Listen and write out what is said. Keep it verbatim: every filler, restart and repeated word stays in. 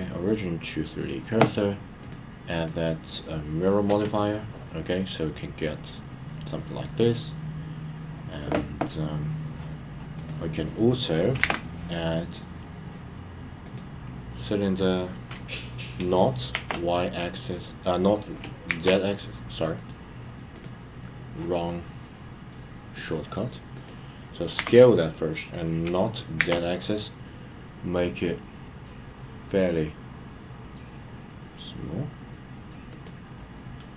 Origin to three D cursor, add that uh, mirror modifier. Okay, so you can get something like this, and um, we can also add cylinder not y-axis, uh, not z-axis. Sorry, wrong shortcut. So scale that first, and not z-axis. Make it fairly small.